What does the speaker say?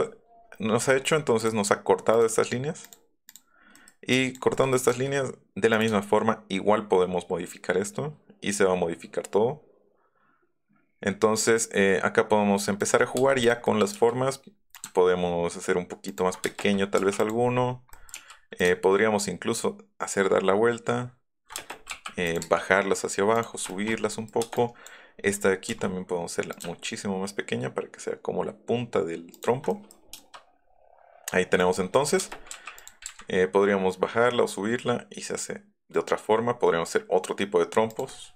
ha hecho, entonces nos ha cortado estas líneas. Y cortando estas líneas, de la misma forma, igual podemos modificar esto. Y se va a modificar todo. Entonces, acá podemos empezar a jugar ya con las formas. Podemos hacer un poquito más pequeño, tal vez alguno. Podríamos incluso dar la vuelta. Bajarlas hacia abajo, subirlas un poco. Esta de aquí también podemos hacerla muchísimo más pequeña para que sea como la punta del trompo. Ahí tenemos entonces. Podríamos bajarla o subirla y se hace de otra forma. Podríamos hacer otro tipo de trompos.